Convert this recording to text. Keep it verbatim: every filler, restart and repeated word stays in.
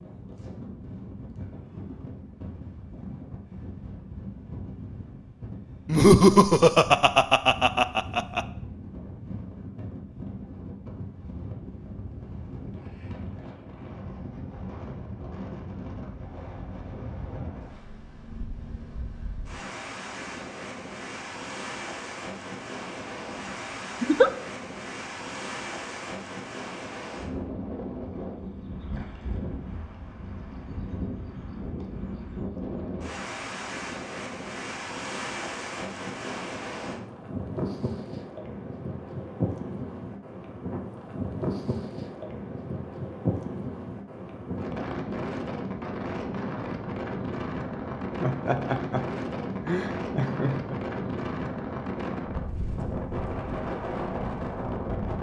(no speech)